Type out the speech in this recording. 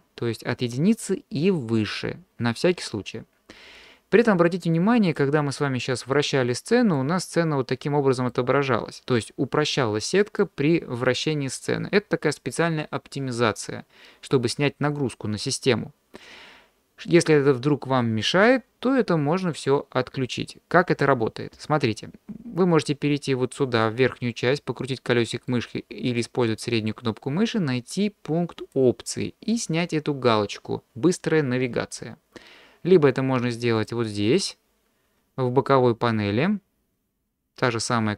то есть от единицы и выше, на всякий случай. При этом обратите внимание, когда мы с вами сейчас вращали сцену, у нас сцена вот таким образом отображалась. То есть упрощалась сетка при вращении сцены. Это такая специальная оптимизация, чтобы снять нагрузку на систему. Если это вдруг вам мешает, то это можно все отключить. Как это работает? Смотрите, вы можете перейти вот сюда, в верхнюю часть, покрутить колесик мышки или использовать среднюю кнопку мыши, найти пункт опций и снять эту галочку «Быстрая навигация». Либо это можно сделать вот здесь, в боковой панели. Та же самая